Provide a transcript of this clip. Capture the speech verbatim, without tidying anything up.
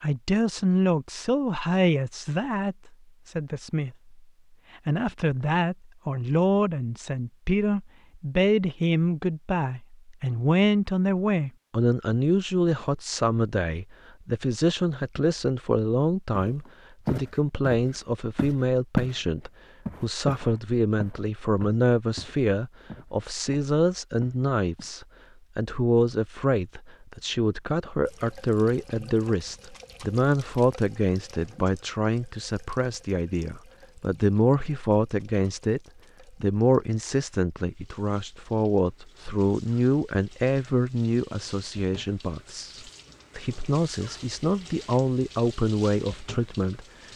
"I daresn't look so high as that," said the smith. And after that our Lord and Saint Peter bade him good-bye, and went on their way. On an unusually hot summer day, the physician had listened for a long time to the complaints of a female patient who suffered vehemently from a nervous fear of scissors and knives, and who was afraid that she would cut her artery at the wrist. The man fought against it by trying to suppress the idea, but the more he fought against it, the more insistently it rushed forward through new and ever new association paths. Hypnosis is not the only open way of treatment